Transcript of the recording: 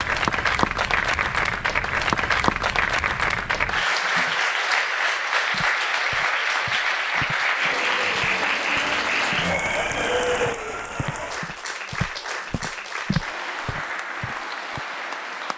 (no speech)